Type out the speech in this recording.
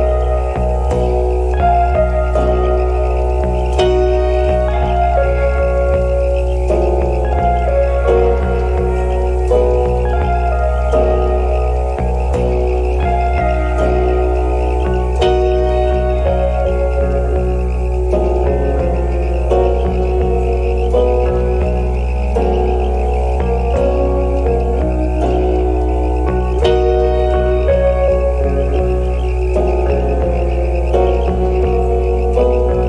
(no speech)